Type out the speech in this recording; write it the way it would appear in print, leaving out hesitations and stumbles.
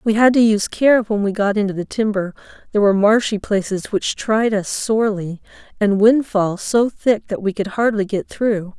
We had to use care when we got into the timber. There were marshy places which tried us sorely, and windfall so thick that we could hardly get through.